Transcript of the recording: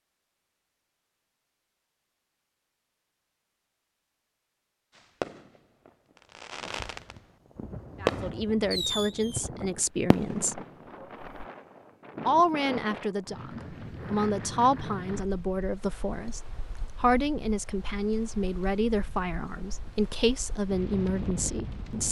Baffled even their intelligence and experience. All ran after the dog, among the tall pines on the border of the forest. Harding and his companions made ready their firearms in case of an emergency.